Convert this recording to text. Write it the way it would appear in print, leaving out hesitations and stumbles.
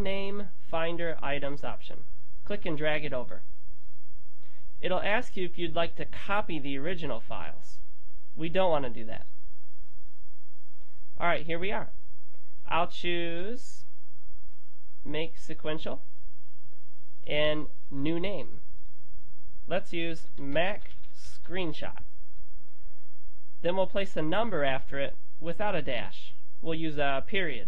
Name Finder Items option. Click and drag it over. It'll ask you if you'd like to copy the original files. We don't want to do that. Alright, here we are. I'll choose Make Sequential and New Name. Let's use Mac Screenshot. Then we'll place a number after it without a dash. We'll use a period.